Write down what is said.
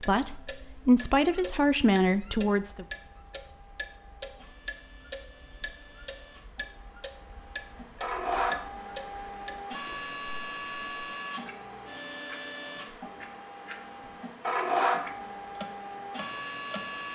But, in spite of his harsh manner towards the